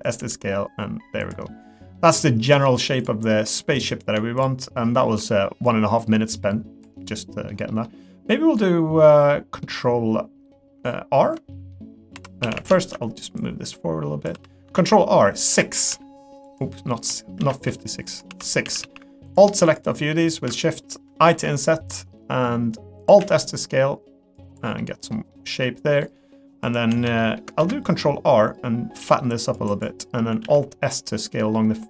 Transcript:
as the scale, and there we go. That's the general shape of the spaceship that we want, and that was 1.5 minutes spent just getting that. Maybe we'll do Control R. First, I'll just move this forward a little bit. Control R, 6. Oops, not 56, 6. Alt select a few of these with Shift, I to inset, and Alt S to scale, and get some shape there. And then I'll do Control R and fatten this up a little bit, and then Alt S to scale along the